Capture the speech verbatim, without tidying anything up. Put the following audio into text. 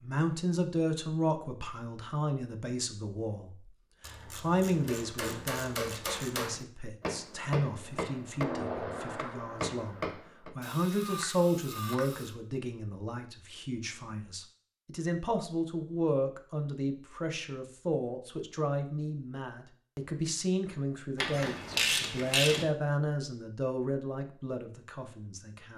Mountains of dirt and rock were piled high near the base of the wall. Climbing these, we went down into two massive pits, ten or fifteen feet deep and fifty yards long, where hundreds of soldiers and workers were digging in the light of huge fires. It is impossible to work under the pressure of thoughts which drive me mad. It could be seen coming through the gate, the glare of their banners and the dull red-like blood of the coffins they carried.